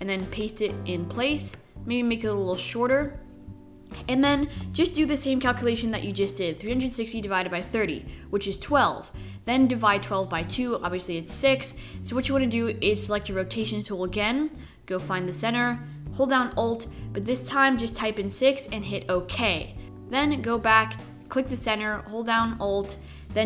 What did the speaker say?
and then paste it in place. Maybe make it a little shorter. And then just do the same calculation that you just did, 360 divided by 30, which is 12. Then divide 12 by 2, obviously it's 6. So what you want to do is select your rotation tool again, go find the center, hold down Alt, but this time just type in 6 and hit OK. Then go back, click the center, hold down Alt, then